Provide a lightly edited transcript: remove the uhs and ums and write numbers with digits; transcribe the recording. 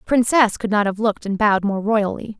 Princess could not have looked and bowed more royally.